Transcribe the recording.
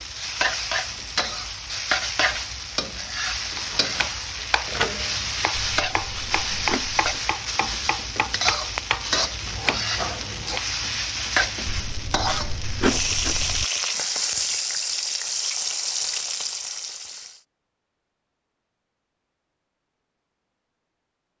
(no speech)